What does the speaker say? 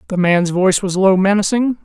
The man's voice was low, menacing.